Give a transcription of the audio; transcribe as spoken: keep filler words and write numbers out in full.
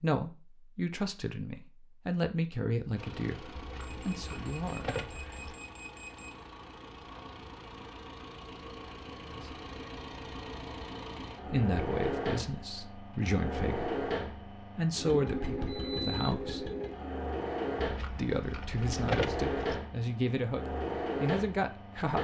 No, you trusted in me, and let me carry it like a deer. And so you are. In that way of business, rejoined Fagin. And so are the people of the house. The other to his knives did, as he gave it a hug. He hasn't got, haha,